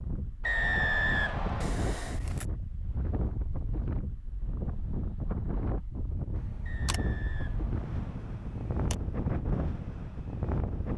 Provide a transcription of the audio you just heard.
(no speech)